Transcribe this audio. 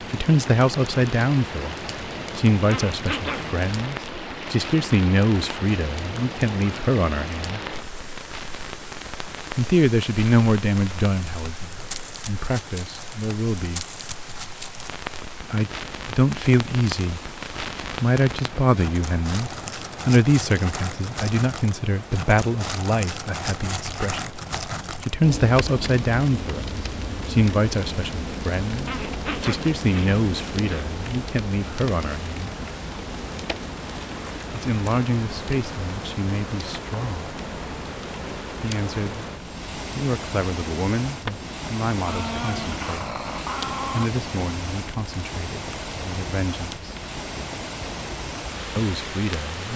He turns the house upside down for us. She invites our special friends. She scarcely knows Frida. We can't leave her on our hands. In theory, there should be no more damage done in Howard Beach. In practice, there will be. I don't feel easy. Might I just bother you, Henry? Under these circumstances, I do not consider the battle of life a happy expression. She turns the house upside down for us. She invites our special friends. She scarcely knows Frida. We can't leave her on our hands. It's enlarging the space in which she may be strong. He answered, "You are a clever little woman, but my motto is concentrate." And this morning he concentrated with a vengeance. Oh, Frida,